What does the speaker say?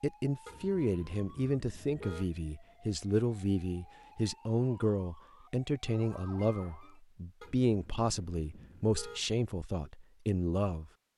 It infuriated him even to think of Vivi, his little Vivi, his own girl, entertaining a lover, being possibly, most shameful thought, in love.